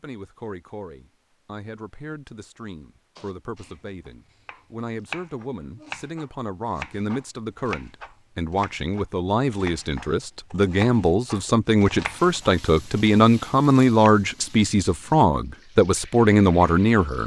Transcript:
With Corey, I had repaired to the stream for the purpose of bathing, when I observed a woman sitting upon a rock in the midst of the current, and watching with the liveliest interest the gambols of something which at first I took to be an uncommonly large species of frog that was sporting in the water near her.